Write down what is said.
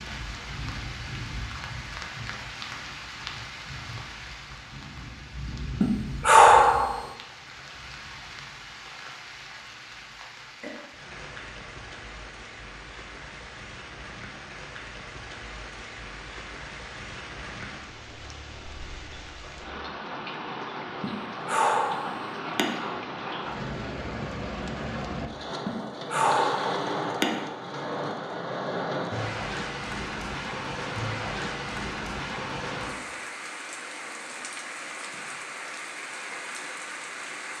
(no speech)